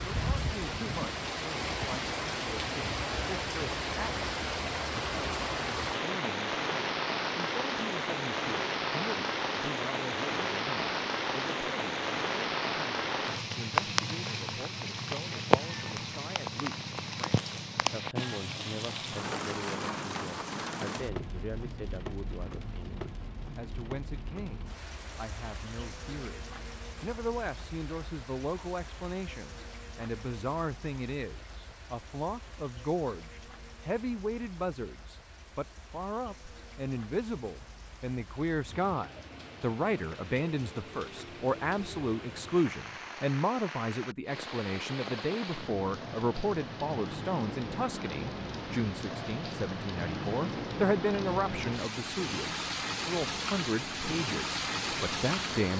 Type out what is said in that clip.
Captain Moon never spent many years in India, but then he really set a good word of India. As to whence it came, I have no theory. Nevertheless, he endorses the local explanations, and a bizarre thing it is. A flock of gorged, heavy-weighted buzzards, but far up and invisible in the clear sky. The writer abandons the first, or absolute exclusion, and modifies it with the explanation that the day before a reported fall of stones in Tuscany, June 16, 1794, there had been an eruption of Vesuvius. Several hundred pages. But that damn